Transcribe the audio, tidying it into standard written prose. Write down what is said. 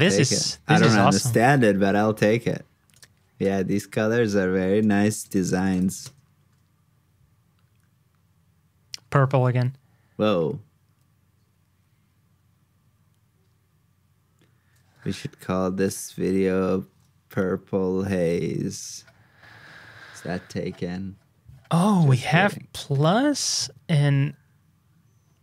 I don't understand it, but I'll take it. Yeah, these colors are very nice designs. Purple again. Whoa. We should call this video Purple Haze. Is that taken? Oh, we have plus and